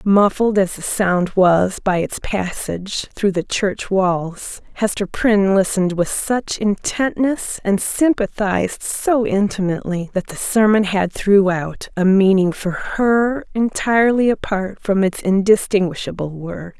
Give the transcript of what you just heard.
Muffled as the sound was by its passage through the church walls, Hester Prynne listened with such intentness and sympathized so intimately that the sermon had throughout a meaning for her entirely apart from its indistinguishable words.